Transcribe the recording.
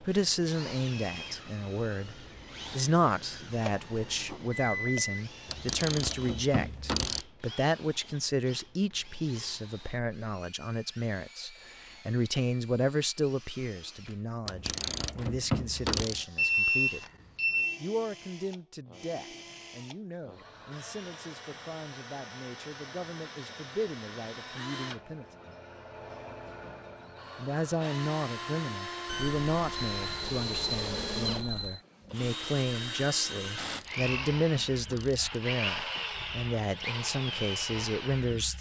Criticism aimed at, in a word, is not that which, without reason, determines to reject, but that which considers each piece of apparent knowledge on its merits, and retains whatever still appears to be knowledge when this consideration is completed. You are condemned to death, and you know, in sentences for crimes of that nature, the government is forbidden the right of commuting the penalty. And as I am not a criminal, we were not made to understand one another. You may claim justly that it diminishes the risk of error, and that in some cases it renders